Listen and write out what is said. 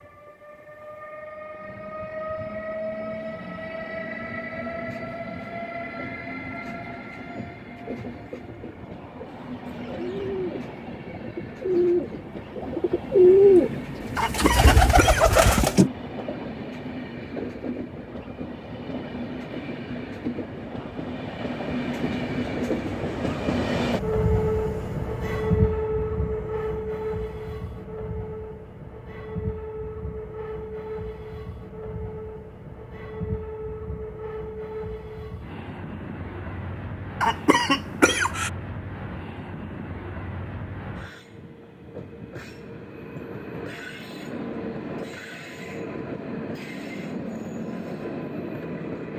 (no speech)